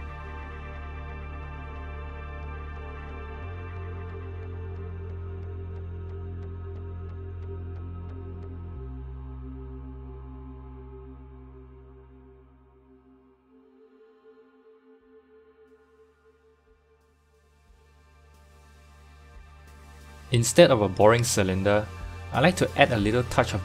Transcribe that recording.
Instead of a boring cylinder, I like to add a little touch of